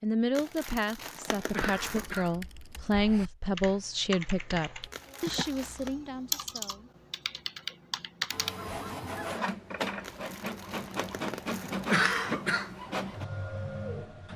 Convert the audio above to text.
In the middle of the path sat the Patchwork Girl, playing with pebbles she had picked up. She was sitting down to sew.